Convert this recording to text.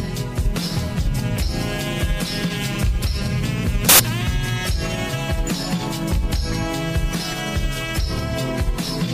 (no speech)